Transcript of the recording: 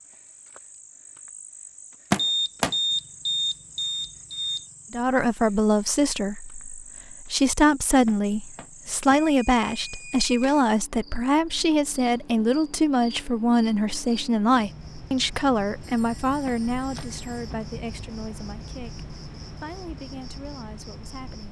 Daughter of our beloved sister. She stopped suddenly, slightly abashed, as she realized that perhaps she had said a little too much for one in her station in life. Changed color, and my father, now disturbed by the extra noise of my kick, finally began to realize what was happening.